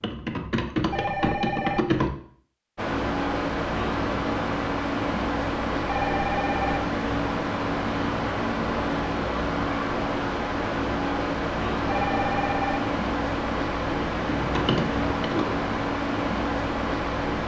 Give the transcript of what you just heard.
(no speech)